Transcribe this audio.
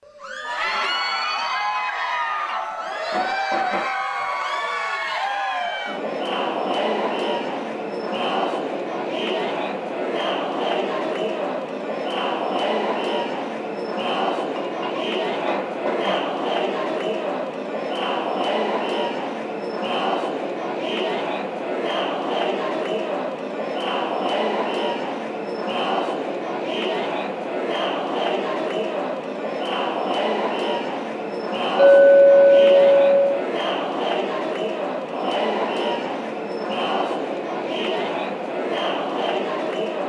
(no speech)